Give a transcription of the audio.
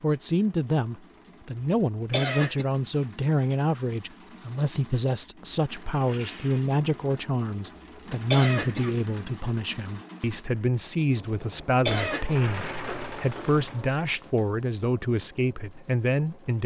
for it seemed to them that no one would have ventured on so daring an outrage unless he possessed such powers through magic or charms that none could be able to punish him. The beast had been seized with a spasm of pain, had first dashed forward as though to escape it, and then, in